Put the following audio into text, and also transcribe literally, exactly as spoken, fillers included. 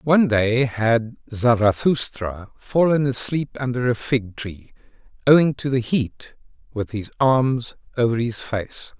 One day had Zarathustra fallen asleep under a fig tree, owing to the heat, with his arms over his face.